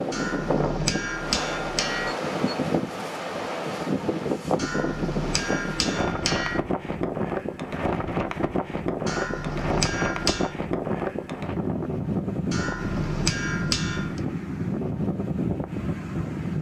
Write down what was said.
(no speech)